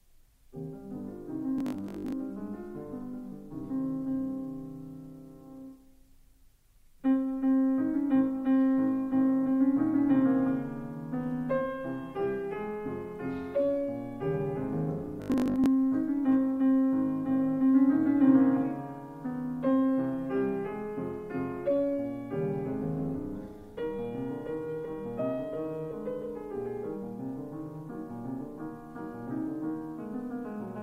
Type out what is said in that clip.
(no speech)